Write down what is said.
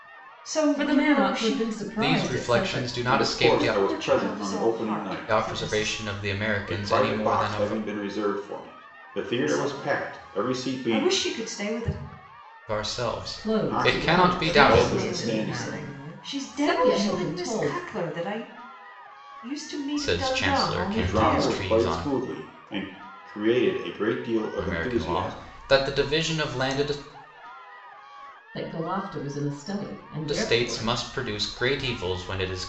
So for the man ought to have been surprised. These reflections do not escape the observation of the Americans any more than having been reserved for me. The theater was packed, every seat being. I wish you could stay with ourselves. It cannot be doubted. She's devilish like Miss Cutler that I used to meet. Says Chancellor Kennedy and created a great deal of American law. That the division of landed like Galofta was in the study, and the states must produce great evils when it is